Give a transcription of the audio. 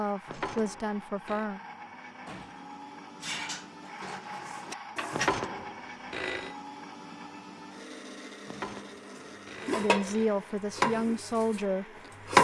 was done for Fern. And in zeal for this young soldier